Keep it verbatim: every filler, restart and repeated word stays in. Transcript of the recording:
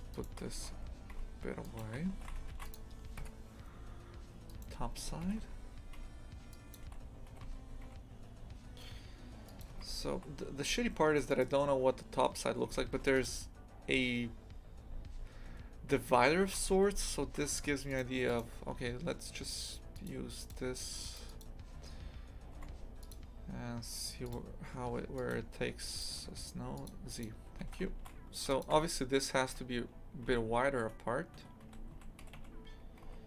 put this a bit away. Top side. So the, the shitty part is that I don't know what the top side looks like, but there's a divider of sorts, so this gives me an idea of, okay, let's just use this and see wh how it where it takes us. No, Z, thank you. So obviously this has to be a bit wider apart.